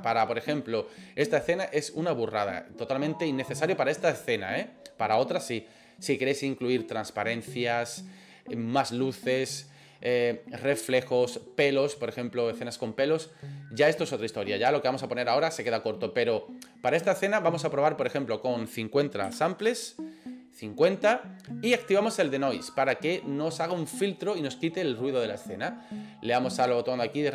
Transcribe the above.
Para, por ejemplo, esta escena es una burrada, totalmente innecesario para esta escena, ¿eh? Para otras sí. Si queréis incluir transparencias, más luces, reflejos, pelos, por ejemplo, escenas con pelos, ya esto es otra historia. Ya lo que vamos a poner ahora se queda corto, pero para esta escena vamos a probar, por ejemplo, con 50 samples, 50, y activamos el denoise para que nos haga un filtro y nos quite el ruido de la escena. Le damos al botón aquí de